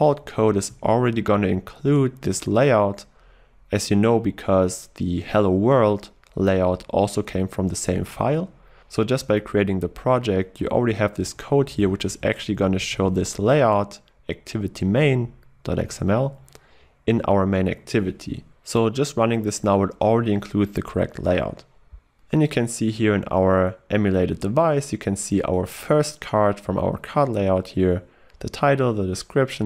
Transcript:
default code is already going to include this layout, as you know, because the hello world layout also came from the same file. So just by creating the project, you already have this code here, which is actually going to show this layout activity main.xml in our main activity. So just running this now would already include the correct layout. And you can see here in our emulated device, you can see our first card from our card layout here, the title, the description,